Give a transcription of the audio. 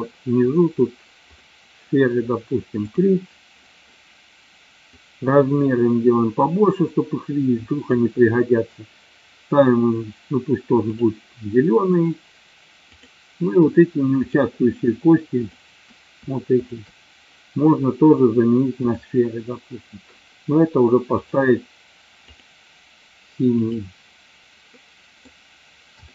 Внизу тут в сфере, допустим, крест. Размеры им делаем побольше, чтобы их видеть, вдруг они пригодятся. Ставим им, ну пусть тоже будут зеленые. Ну и вот эти неучаствующие кости, вот эти, можно тоже заменить на сферы, допустим. Но это уже поставить синие.